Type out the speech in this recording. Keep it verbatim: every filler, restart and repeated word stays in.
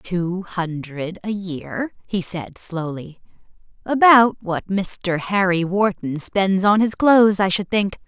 Two hundred a year, he said slowly. About what Mister Harry Wharton spends on his clothes, I should think.